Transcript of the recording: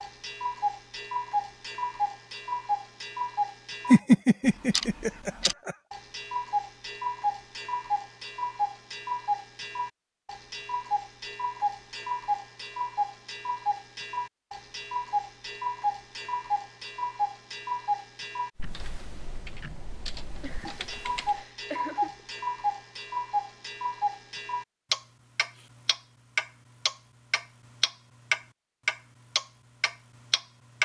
(no speech)